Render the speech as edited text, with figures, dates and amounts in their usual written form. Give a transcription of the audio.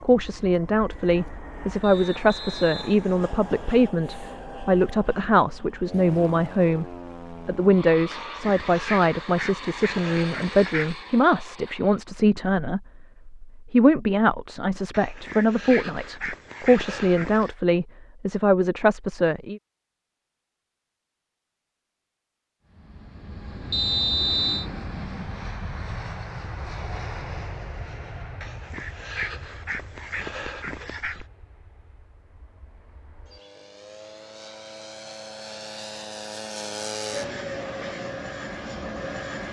Cautiously and doubtfully, as if I was a trespasser even on the public pavement, I looked up at the house which was no more my home, at the windows, side by side, of my sister's sitting room and bedroom. He must, if she wants to see Turner. He won't be out, I suspect, for another fortnight. Cautiously and doubtfully, as if I was a trespasser.